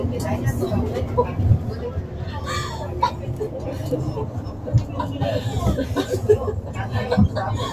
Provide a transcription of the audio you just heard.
(no speech)